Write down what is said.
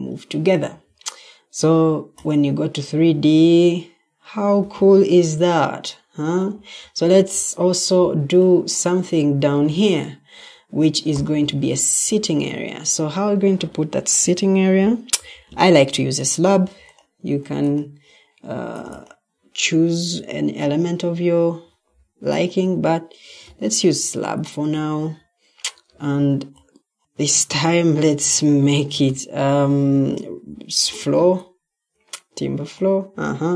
move together. So when you go to 3D, how cool is that? Huh? So let's also do something down here, which is going to be a sitting area. So how are we going to put that sitting area? I like to use a slab. You can choose an element of your liking, but let's use slab for now. And this time let's make it floor, timber floor.